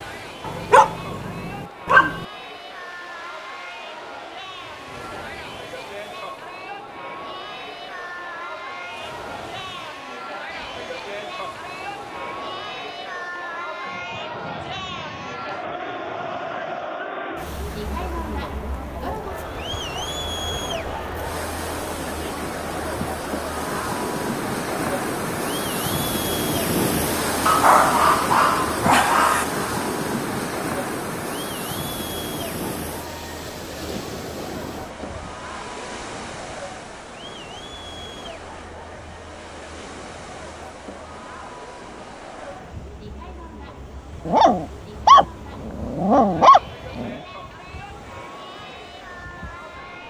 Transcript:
(no speech)